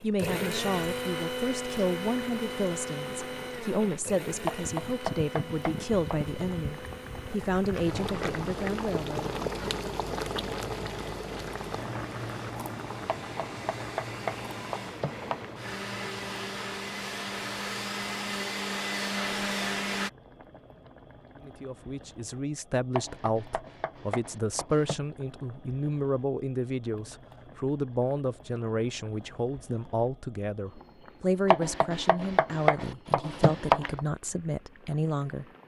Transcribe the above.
You may have Nashal if you will first kill 100 Philistines. He only said this because he hoped David would be killed by the enemy. He found an agent of the Underground Railroad. Of which is re-established out of its dispersion into innumerable individuals through the bond of generation which holds them all together. Slavery was crushing him hourly, and he felt that he could not submit any longer.